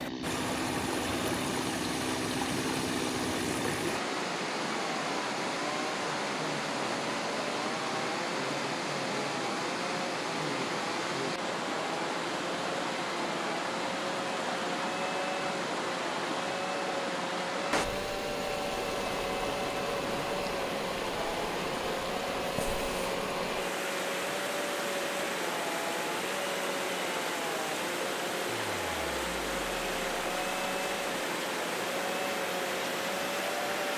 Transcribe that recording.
(no speech)